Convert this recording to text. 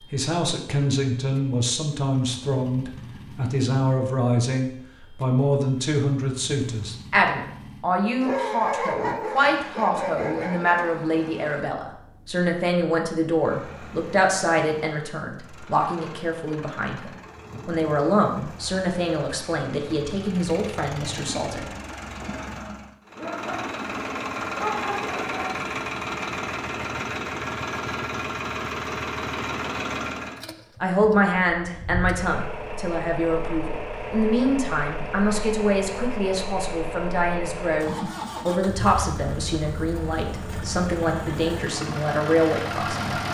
His house at Kensington was sometimes thronged at his hour of rising by more than 200 suitors. Adam, are you quite hot-ho in the matter of Lady Arabella? Sir Nathaniel went to the door, looked outside it, and returned, locking it carefully behind him. When they were alone, Sir Nathaniel explained that he had taken his old friend, Mr. Salter. I hold my hand and my tongue till I have your approval. In the meantime, I must get away as quickly as possible from Diana's Grove. Over the tops of them was seen a green light, something like the danger signal at a railway crossing.